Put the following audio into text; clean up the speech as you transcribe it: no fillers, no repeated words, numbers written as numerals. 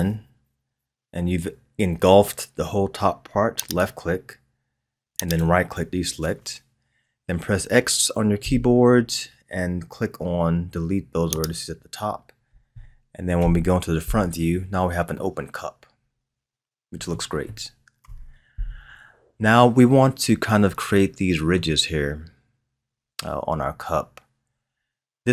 and you've engulfed the whole top part, left click, and then right click deselect. Then press X on your keyboard and click on delete those vertices at the top. And then when we go into the front view, now we have an open cup, which looks great. Now we want to kind of create these ridges here on our cup.